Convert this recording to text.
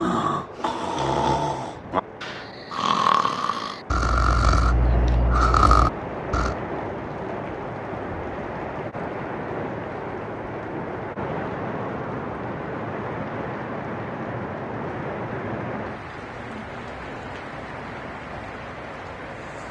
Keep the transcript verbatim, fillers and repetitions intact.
(no speech)